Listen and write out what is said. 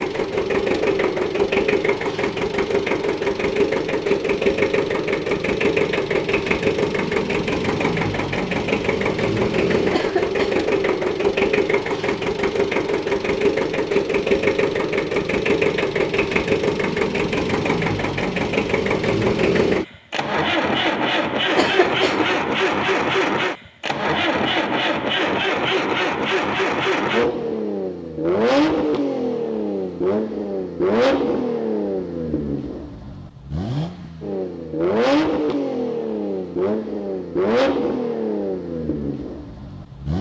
(no speech)